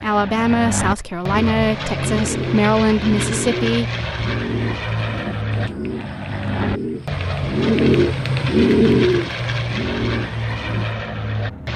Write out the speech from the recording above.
Alabama, South Carolina, Texas, Maryland, Mississippi.